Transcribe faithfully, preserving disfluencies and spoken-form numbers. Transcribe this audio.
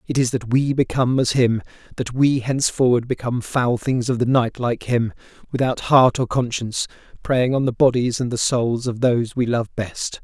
It is that we become as him, that we henceforward become foul things of the night like him, without heart or conscience, preying on the bodies and the souls of those we love best.